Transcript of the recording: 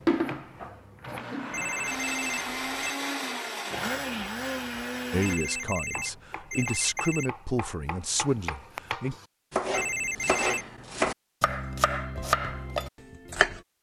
Various kinds, indiscriminate pilfering and swindling.